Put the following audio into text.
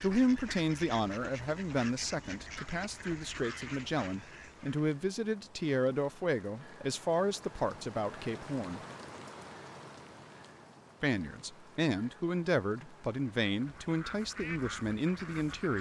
To him pertains the honor of having been the second to pass through the Straits of Magellan and to have visited Tierra del Fuego as far as the parts about Cape Horn. Spaniards, and who endeavored, but in vain, to entice the Englishmen into the interior